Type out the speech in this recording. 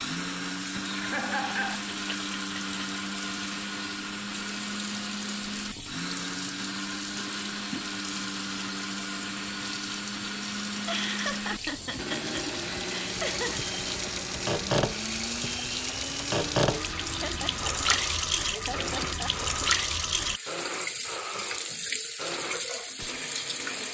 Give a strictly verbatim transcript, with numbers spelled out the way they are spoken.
(no speech)